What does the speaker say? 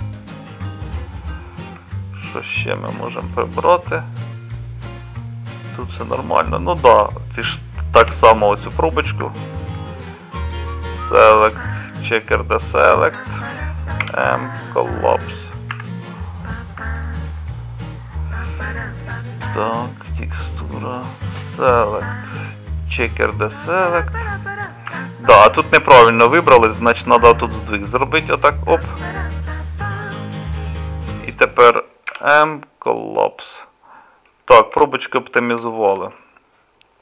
Що ще ми можемо прибрати? Тут все нормально. Ну да, ці ж так само оцю пробочку. Select, checker the select, collapse. Так, текстура, select, checker the select. Да, тут неправильно вибрали, значить треба тут здвиг зробити, отак, оп. І тепер collapse. Так, пробочки оптимізували.